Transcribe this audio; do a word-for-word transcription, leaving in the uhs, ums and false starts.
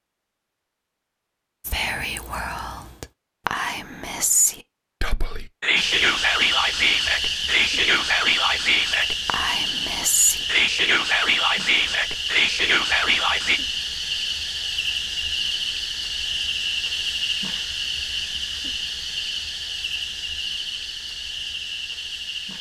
Fairy world, I miss you. W. H U very live feedback. H U very live feedback. I miss you. H U very live feedback. H U very live feedback.